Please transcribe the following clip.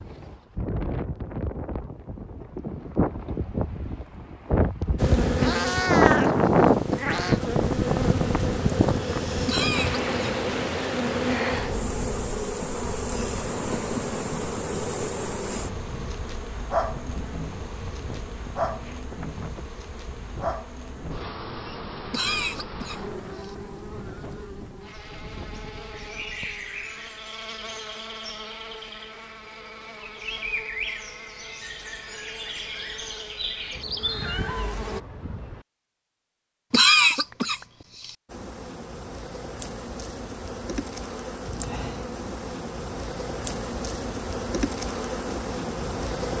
(no speech)